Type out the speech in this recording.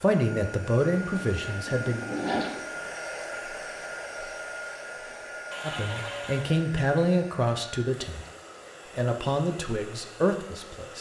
Finding that the boat and provisions had been and came paddling across to the tent, and upon the twigs earth was placed.